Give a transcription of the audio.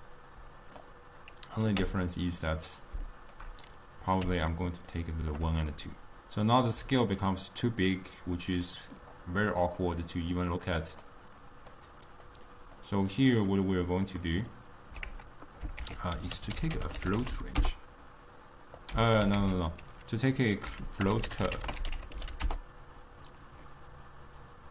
Only difference is that probably I'm going to take the 1 and the 2. So now the scale becomes too big, which is very awkward to even look at. So here what we're going to do is to take a float range. No. To take a float curve.